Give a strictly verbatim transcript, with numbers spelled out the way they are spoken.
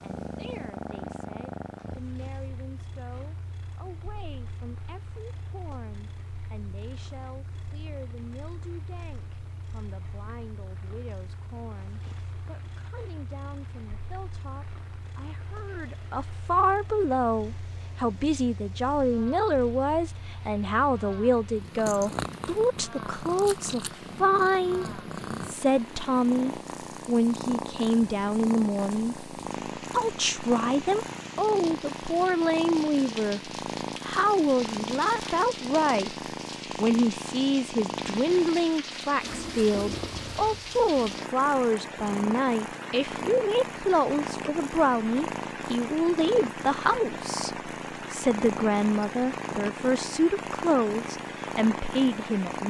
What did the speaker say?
There, they said, the merry winds go, away from every horn, and they shall clear the mildew dank from the blind old widow's corn. But coming down from the hilltop, I heard afar below how busy the jolly miller was, and how the wheel did go. "Don't the clothes look fine?" said Tommy when he came down in the morning. "I'll try them." Oh, the poor lame weaver! How will he laugh outright when he sees his dwindling flax field all full of flowers by night. "If you make clothes for the brownie, he will leave the house," said the grandmother, her first suit of clothes, and paid him at